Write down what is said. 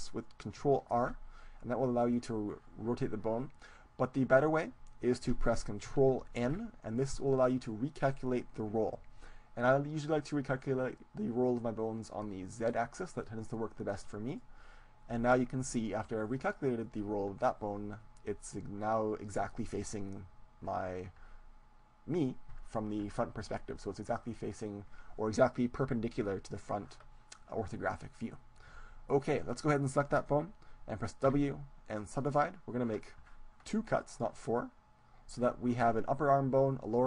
with Control-R, and that will allow you to rotate the bone. But the better way is to press Control-N, and this will allow you to recalculate the roll. And I usually like to recalculate the roll of my bones on the Z-axis. That tends to work the best for me. And now you can see, after I recalculated the roll of that bone, it's now exactly facing me from the front perspective. So it's exactly facing, or exactly perpendicular to the front orthographic view. Okay, let's go ahead and select that bone and press W and subdivide. We're going to make 2 cuts, not 4, so that we have an upper arm bone, a lower